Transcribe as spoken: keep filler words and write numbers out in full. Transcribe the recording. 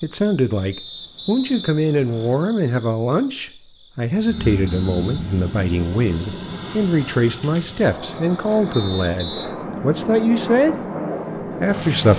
it sounded like, "Won't you come in and warm and have a lunch?" I hesitated a moment in the biting wind, and retraced my steps, and called to the lad, "What's that you said?" After supper